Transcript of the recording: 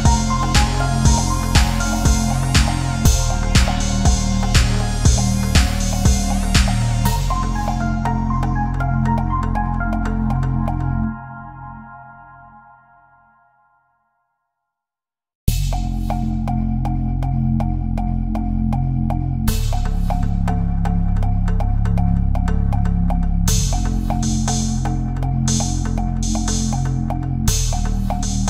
(no speech)